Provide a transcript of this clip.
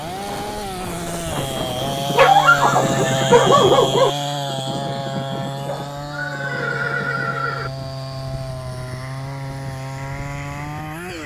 (no speech)